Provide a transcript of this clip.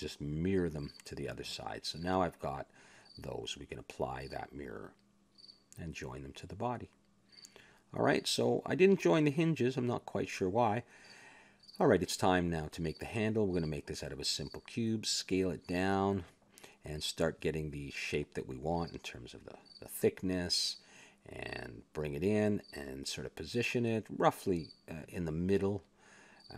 just mirror them to the other side. So now I've got those. We can apply that mirror and join them to the body. All right, so I didn't join the hinges. I'm not quite sure why. All right, it's time now to make the handle. We're going to make this out of a simple cube, scale it down, and start getting the shape that we want in terms of the thickness, and bring it in and sort of position it roughly in the middle